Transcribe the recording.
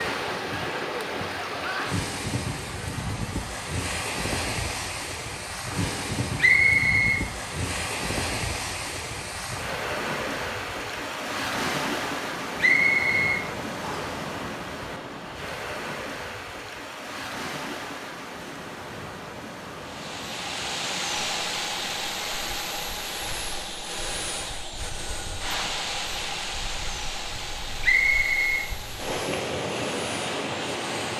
(no speech)